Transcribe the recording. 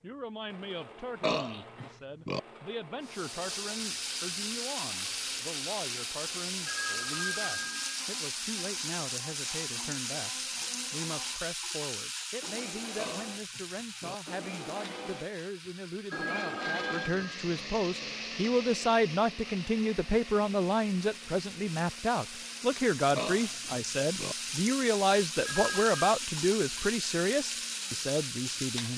You remind me of Tartarin, he said. The adventure Tartarin urging you on. The lawyer Tartarin holding you back. It was too late now to hesitate or turn back. We must press forward. It may be that when Mr. Renshaw, having dodged the bears and eluded the wildcat, returns to his post, he will decide not to continue the paper on the lines at presently mapped out. Look here, Godfrey, I said. Do you realize that what we're about to do is pretty serious? He said, reseating himself.